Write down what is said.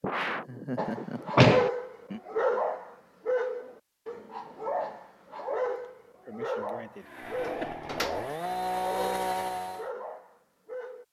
Permission granted.